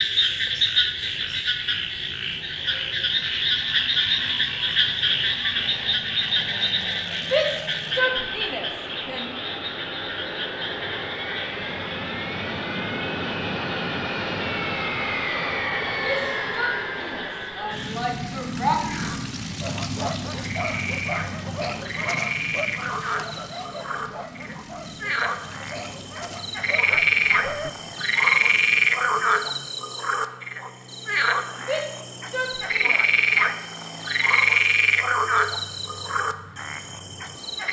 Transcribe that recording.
Mr. Venus, I'd like to wrap you.